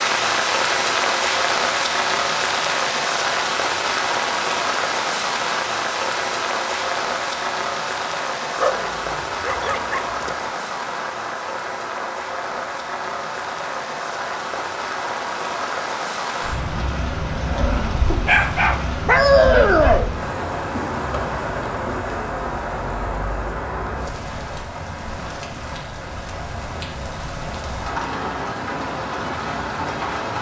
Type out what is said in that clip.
(no speech)